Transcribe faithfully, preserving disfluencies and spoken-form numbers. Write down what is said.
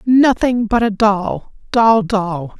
Nothing but a doll. Doll, doll.